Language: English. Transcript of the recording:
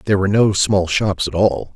There were no small shops at all.